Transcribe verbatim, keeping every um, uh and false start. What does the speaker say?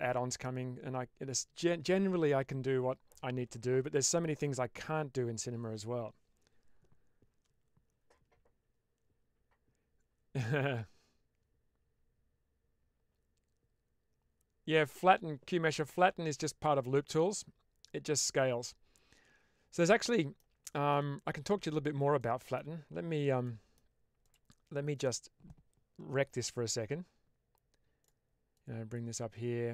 add-ons coming, and I it is gen generally I can do what I need to do, but there's so many things I can't do in Cinema as well. Yeah, flatten, QMesher, flatten is just part of Loop Tools. It just scales. So there's actually, um, I can talk to you a little bit more about flatten. Let me, um, let me just wreck this for a second. You know, bring this up here.